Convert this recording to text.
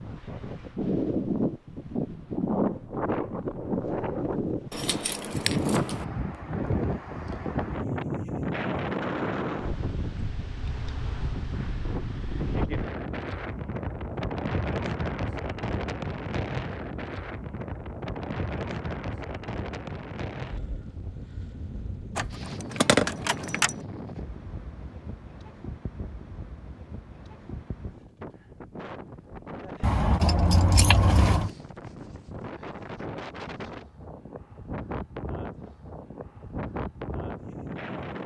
(no speech)